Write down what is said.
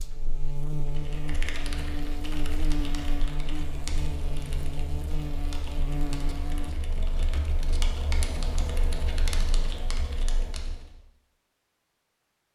(no speech)